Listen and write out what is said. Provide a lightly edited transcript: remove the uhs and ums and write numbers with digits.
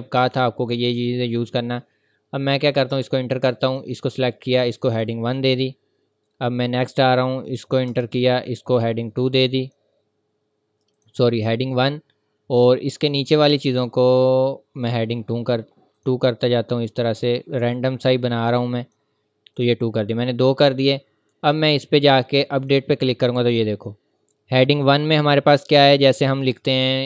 कहा था आपको कि ये चीज़ें यूज़ करना। अब मैं क्या करता हूँ, इसको इंटर करता हूँ, इसको सिलेक्ट किया, इसको हेडिंग 1 दे दी। अब मैं नेक्स्ट आ रहा हूँ, इसको इंटर किया, इसको हेडिंग 2 दे दी, सॉरी हेडिंग 1, और इसके नीचे वाली चीज़ों को मैं हेडिंग 2 करता जाता हूँ। इस तरह से रैंडम सा ही बना रहा हूँ मैं, तो ये 2 कर दिया मैंने, 2 कर दिए। अब मैं इस पे जाके अपडेट पे क्लिक करूँगा तो ये देखो हेडिंग 1 में हमारे पास क्या है, जैसे हम लिखते हैं